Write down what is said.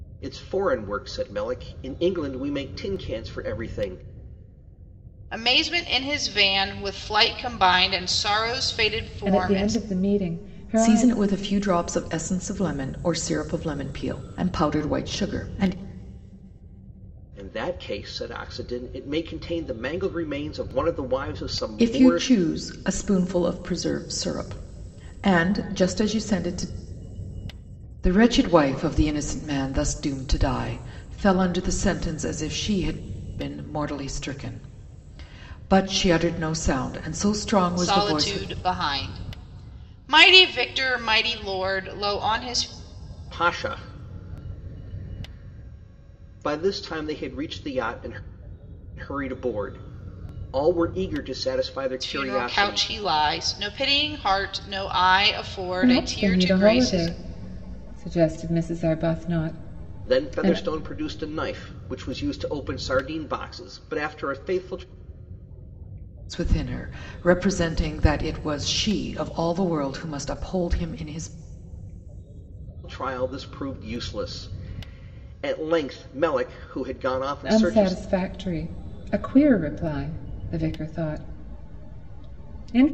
It's foreign work, said Melek. In England, we make tin cans for everything. Amazement in his van, with flight combined, and sorrow's faded form. And at the end of the meeting, season it with a few drops of essence of lemon or syrup of lemon peel and powdered white sugar. And in that case, said Oxenden, it may contain the mangled remains of one of the wives of some If you choose, a spoonful of preserved syrup. And, just as you send it to... The wretched wife of the innocent man thus doomed to die fell under the sentence as if she had been mortally stricken. But she uttered no sound, and so strong was the voice... Solitude behind. Mighty victor, mighty lord, lo on his... Pasha. By this time they had reached the yacht and hurried aboard. All were eager to satisfy their curiosity. Couch he lies, no pitying heart, no eye afford a tear to grace his... suggested Mrs. Arbuthnot. Then Featherstone produced a knife, which was used to open sardine boxes, but after a faithful... within her, representing that it was she of all the world who must uphold him in his trial, this proved useless. At length, Melek, who had gone off in search of... Unsatisfactory. A queer reply, the vicar thought.